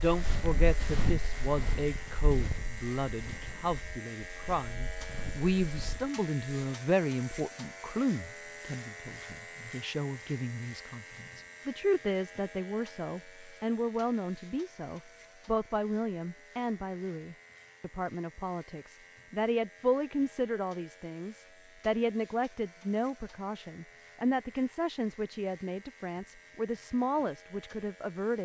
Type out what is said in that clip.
Don't forget that this was a cold-blooded, calculated crime. We've stumbled into a very important clue, Kennedy told her, with a show of giving Liz confidence. The truth is that they were so, and were well known to be so, both by William and by Louis. Department of Politics, that he had fully considered all these things, that he had neglected no precaution, and that the concessions which he had made to France were the smallest which could have averted